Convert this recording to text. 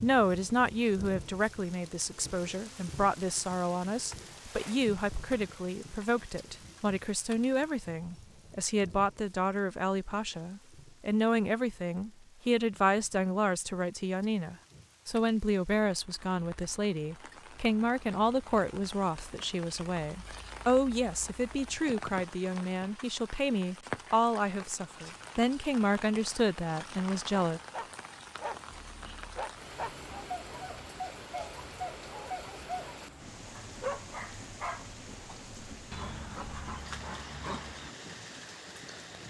No, it is not you who have directly made this exposure and brought this sorrow on us, but you hypocritically provoked it. Monte Cristo knew everything, as he had bought the daughter of Ali Pasha, and knowing everything, he had advised Danglars to write to Yanina. So when Bleoberis was gone with this lady, King Mark and all the court was wroth that she was away. "Oh yes, if it be true," cried the young man, "he shall pay me all I have suffered." Then King Mark understood that, and was jealous.